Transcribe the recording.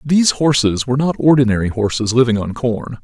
These horses were not ordinary horses living on corn.